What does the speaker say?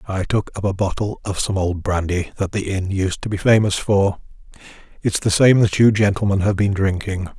I took up a bottle of some old brandy that the inn used to be famous for. It's the same that you gentlemen have been drinking.